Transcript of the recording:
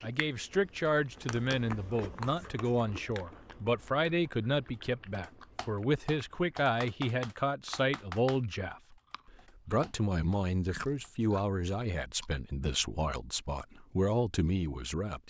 I gave strict charge to the men in the boat not to go on shore, but Friday could not be kept back, for with his quick eye he had caught sight of old Jaff. Brought to my mind the first few hours I had spent in this wild spot, where all to me was wrapped